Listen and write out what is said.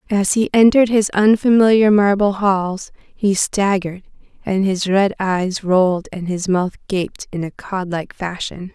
As he entered his unfamiliar marble halls, he staggered, and his red eyes rolled and his mouth gaped in a cod-like fashion.